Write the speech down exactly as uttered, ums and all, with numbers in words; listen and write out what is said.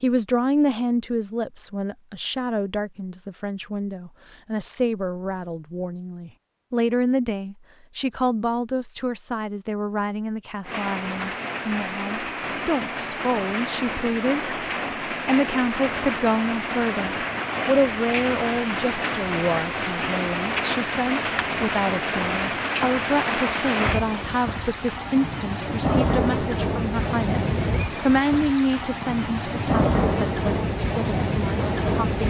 He was drawing the hand to his lips when a shadow darkened the French window and a sabre rattled warningly. Later in the day she called Baldos to her side as they were riding in the castle avenue. "Now, don't scold," she pleaded, and the Countess could go no further. "What a rare old jester you are, Count Marlanx," she said, without a smile. "I regret to say that I have but this instant received a message from her Highness, commanding me to send him to the castle," said Clovis, with a smile, copying